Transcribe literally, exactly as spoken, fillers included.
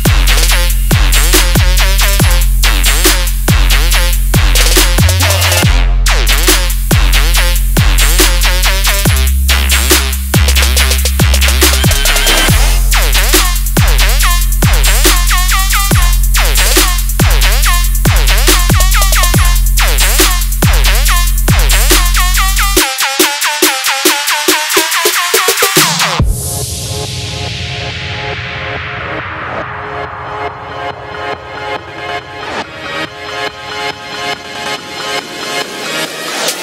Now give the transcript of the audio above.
(no speech)